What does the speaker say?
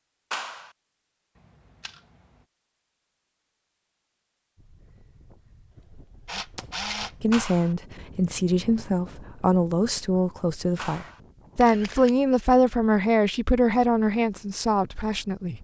in his hand and seated himself on a low stool close to the fire. Then, flinging the feather from her hair, she put her head on her hands and sobbed passionately.